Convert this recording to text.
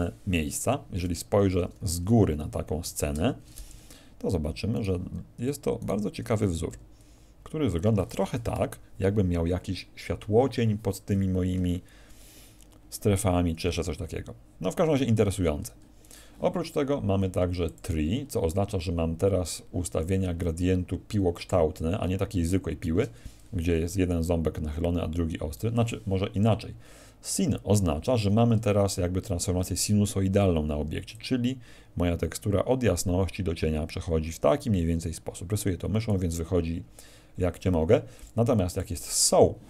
miejsca. Jeżeli spojrzę z góry na taką scenę, to zobaczymy, że jest to bardzo ciekawy wzór, który wygląda trochę tak, jakbym miał jakiś światłocień pod tymi moimi strefami, czy jeszcze coś takiego. No w każdym razie interesujące. Oprócz tego mamy także tree, co oznacza, że mam teraz ustawienia gradientu piłokształtne, a nie takiej zwykłej piły, gdzie jest jeden ząbek nachylony, a drugi ostry. Znaczy, może inaczej. Sin oznacza, że mamy teraz jakby transformację sinusoidalną na obiekcie, czyli moja tekstura od jasności do cienia przechodzi w taki mniej więcej sposób. Rysuję to myszą, więc wychodzi jak cię mogę. Natomiast jak jest so,